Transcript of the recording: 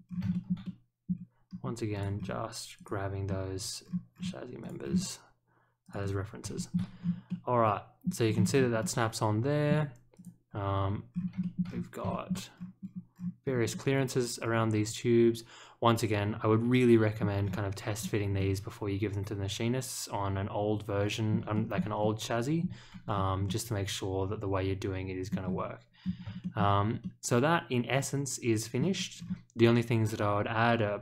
Once again, just grabbing those chassis members as references. All right, so you can see that that snaps on there. We've got various clearances around these tubes. Once again, I would really recommend kind of test fitting these before you give them to the machinists on an old version, like an old chassis, just to make sure that the way you're doing it is going to work. So that in essence is finished. The only things that I would add are